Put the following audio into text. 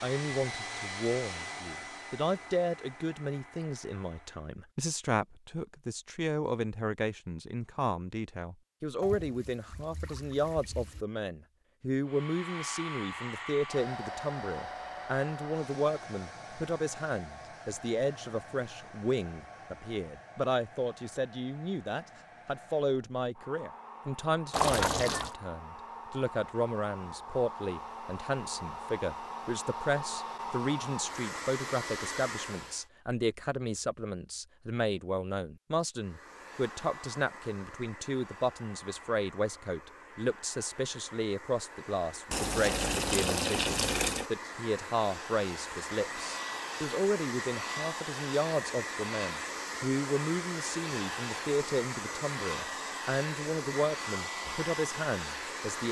I only wanted to warn you that I've dared a good many things in my time. Mrs. Strap took this trio of interrogations in calm detail. He was already within half a dozen yards of the men, who were moving the scenery from the theatre into the tumbril, and one of the workmen put up his hand as the edge of a fresh wing appeared. But I thought you said you knew that, had followed my career. From time to time heads turned to look at Romoran's portly and handsome figure, which the press, the Regent Street photographic establishments, and the Academy supplements had made well known. Marston, who had tucked his napkin between two of the buttons of his frayed waistcoat, looked suspiciously across the glass with the dregs of the ambition that he had half raised to his lips. He was already within half a dozen yards of the men, who were moving the scenery from the theatre into the tumbril, and one of the workmen put up his hand as the